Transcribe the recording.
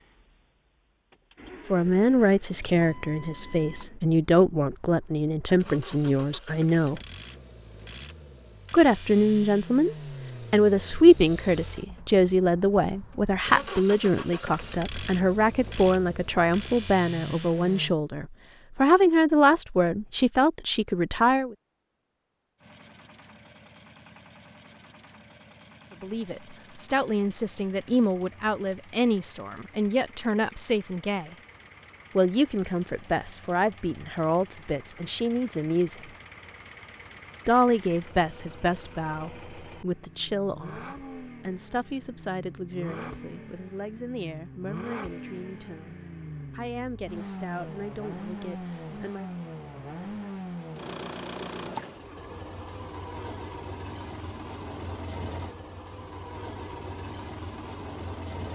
For a man writes his character in his face, and you don't want gluttony and intemperance in yours, I know. Good afternoon, gentlemen." And with a sweeping courtesy, Josie led the way, with her hat belligerently cocked up, and her racket borne like a triumphal banner over one shoulder; for having heard the last word, she felt that she could retire with believe it, stoutly insisting that Emil would outlive any storm, and yet turn up safe and gay. "Well, you can comfort Bess, for I've beaten her all to bits, and she needs amusing." Dolly gave Bess his best bow, with the chill on, and Stuffy subsided luxuriously, with his legs in the air, murmuring in a dreamy tone, "I am getting stout, and I don't like it, and my..."